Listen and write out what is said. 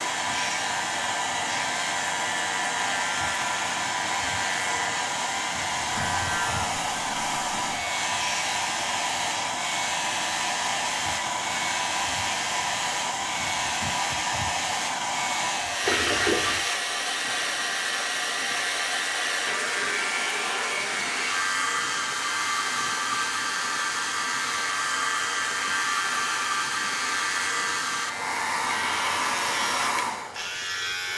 (no speech)